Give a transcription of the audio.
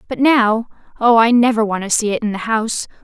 But now, oh, I never want to see it in the house,